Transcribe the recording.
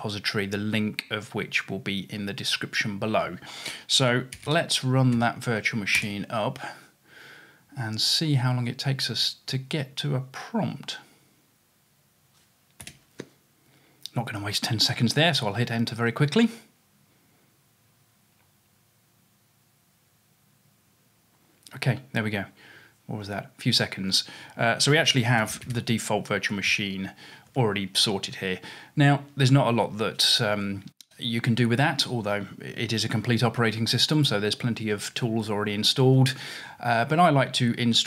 repository, the link of which will be in the description below. So let's run that virtual machine up and see how long it takes us to get to a prompt. Not going to waste 10 seconds there, so I'll hit enter very quickly. Okay, there we go. What was that? A few seconds. So we actually have the default virtual machine already sorted here. Now, there's not a lot that you can do with that, although it is a complete operating system, so there's plenty of tools already installed. But I like to install